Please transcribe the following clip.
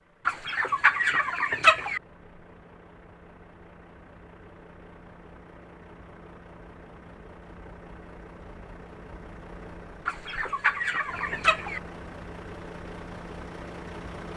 (no speech)